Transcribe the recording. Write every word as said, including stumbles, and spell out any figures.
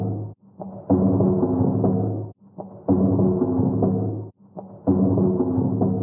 (no speech)